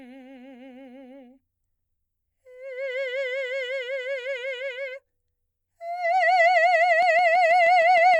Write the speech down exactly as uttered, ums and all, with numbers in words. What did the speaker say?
(no speech)